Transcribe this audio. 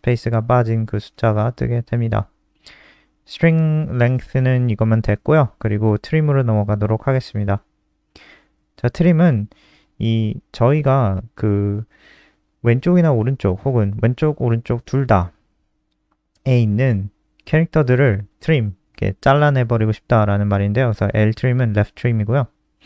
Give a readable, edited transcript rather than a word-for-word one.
스페이스가 빠진 그 숫자가 뜨게 됩니다. string length는 이거면 됐고요. 그리고 trim으로 넘어가도록 하겠습니다. 자, trim은 저희가 그 왼쪽이나 오른쪽 혹은 왼쪽 오른쪽 둘 다에 있는 캐릭터들을 trim, 잘라내버리고 싶다라는 말인데요. 그래서 L trim은 left trim이고요.